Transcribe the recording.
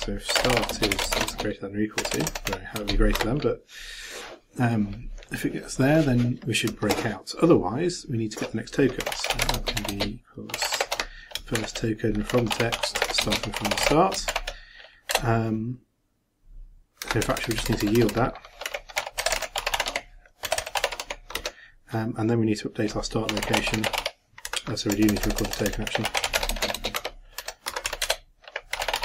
So if start is greater than or equal to, well, how would be greater than, but if it gets there, then we should break out. Otherwise, we need to get the next token. So that can be equals first token from text, starting from the start. In fact, we just need to yield that. And then we need to update our start location. So we do need to record the token actually.